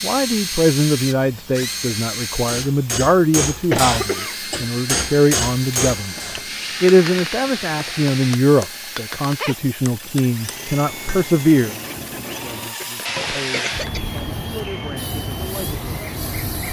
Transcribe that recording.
why the President of the United States does not require the majority of the two houses in order to carry on the government. It is an established axiom in Europe that constitutional king cannot persevere.